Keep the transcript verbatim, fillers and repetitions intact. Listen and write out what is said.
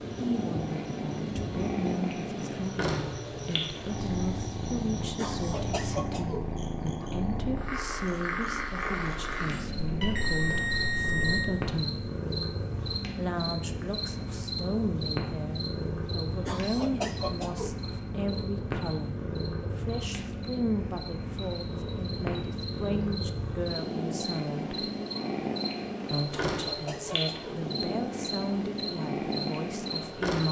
Anyone with a bare minimum of discovery and but enough to reach the sort of city that enters the service of the rich class we are called Philadelphia. Large blocks of stone lay there, overgrown with moss of every color. Fresh spring bubbled forth and made a strange gurgling sound. Don't touch it, they said. The bell sounded like the voice of a